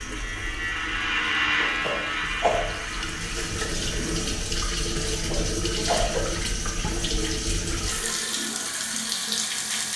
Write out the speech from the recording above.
(no speech)